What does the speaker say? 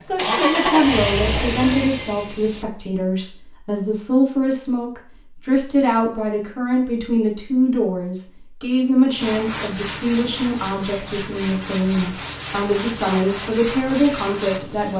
Such paranoia presented itself to the spectators as the sulphurous smoke, drifted out by the current between the two doors, gave them a chance of distinguishing objects within the saloon, and was decided for the terrible conflict that